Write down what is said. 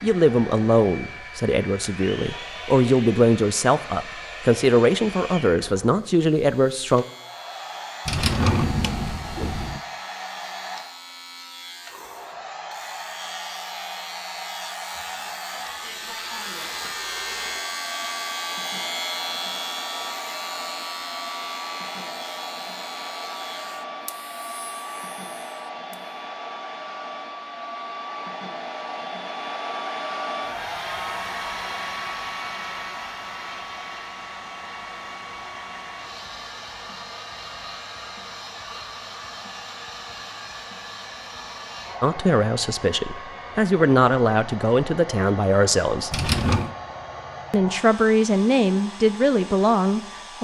You leave him alone, said Edward severely, or you'll be blowing yourself up. Consideration for others was not usually Edward's strong... not to arouse suspicion, as we were not allowed to go into the town by ourselves. And shrubberies and name did really belong,